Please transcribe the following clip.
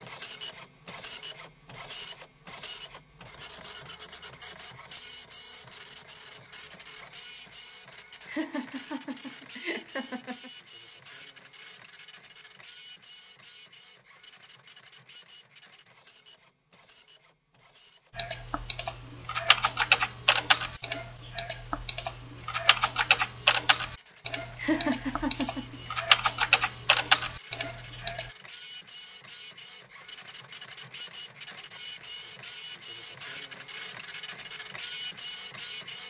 (no speech)